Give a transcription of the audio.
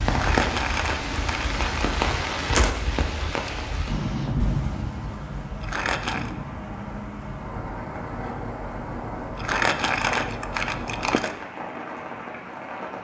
(no speech)